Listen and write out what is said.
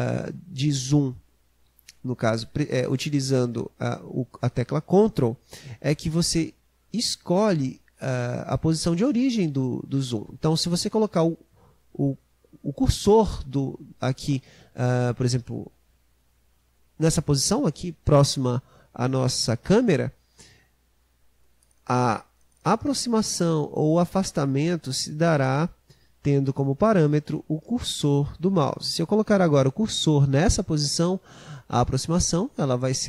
de zoom, no caso, utilizando a tecla Ctrl, é que você escolhe a posição de origem do zoom. Então, se você colocar o cursor aqui, por exemplo, nessa posição aqui, próxima à nossa câmera, a aproximação ou afastamento se dará tendo como parâmetro o cursor do mouse. Se eu colocar agora o cursor nessa posição, a aproximação ela vai ser